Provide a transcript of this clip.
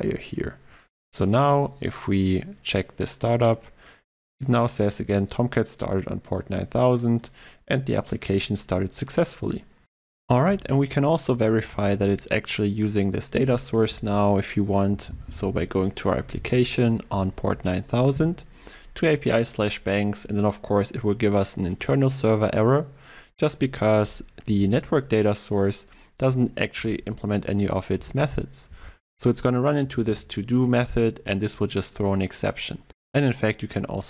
fire here. So now if we check the startup, it now says again Tomcat started on port 9000 and the application started successfully. Alright, and we can also verify that it's actually using this data source now if you want. So by going to our application on port 9000 to API/banks, and then of course it will give us an internal server error just because the network data source doesn't actually implement any of its methods. So it's going to run into this to-do method and this will just throw an exception. And in fact, you can also